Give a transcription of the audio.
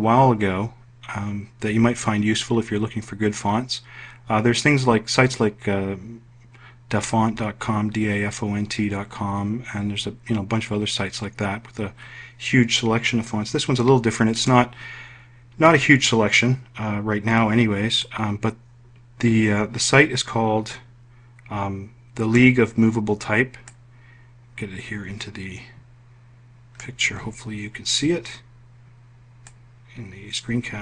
a while ago that you might find useful if you're looking for good fonts. There's things like sites like dafont.com, dafont.com, and there's a bunch of other sites like that with a huge selection of fonts. This one's a little different. It's not a huge selection right now, anyways. But the site is called the League of Movable Type. Get it here into the picture. Hopefully you can see it in the screencast.